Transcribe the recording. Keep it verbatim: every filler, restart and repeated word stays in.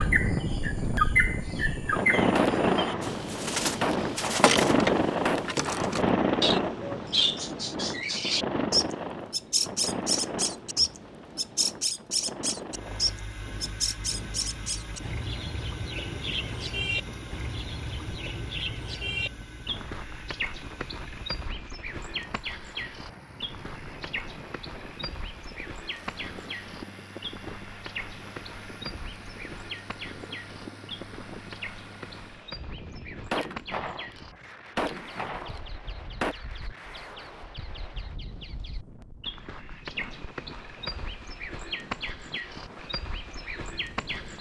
(no speech)